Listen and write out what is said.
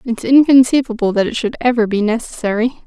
It's inconceivable that it should ever be necessary.